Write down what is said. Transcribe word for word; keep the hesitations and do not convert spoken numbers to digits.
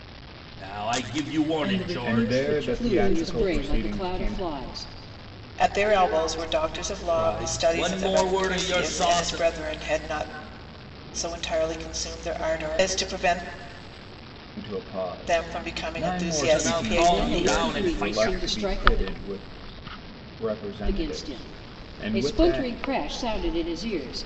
Now I give you warning, George. There, the theatrical proceeding flies. At their elbows were doctors of law whose studies of Epicurus and his brethren had not so entirely consumed their ardor as to prevent into a pause. them from becoming Nine enthusiastic to strike with representatives. Against him. And a splintering crash sounded in his ears,